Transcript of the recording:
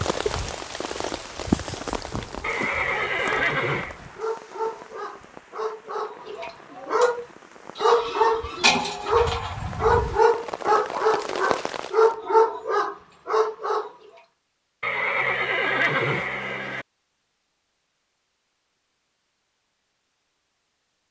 (no speech)